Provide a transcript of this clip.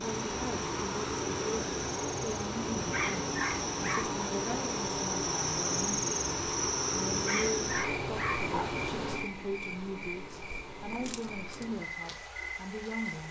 participating in new groups and also make similar talks and be younger.